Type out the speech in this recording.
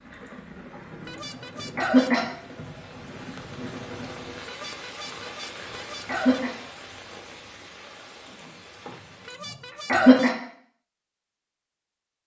(no speech)